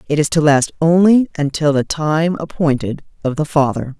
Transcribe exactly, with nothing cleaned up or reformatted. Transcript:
It is to last only until the time appointed of the Father.